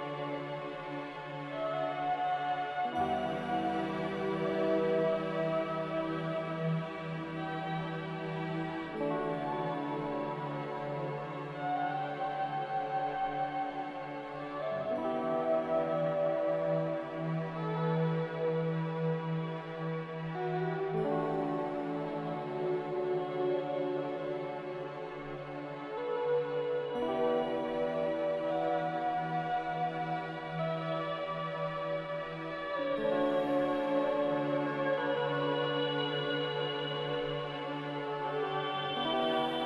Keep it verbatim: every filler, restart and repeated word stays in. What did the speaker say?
(no speech)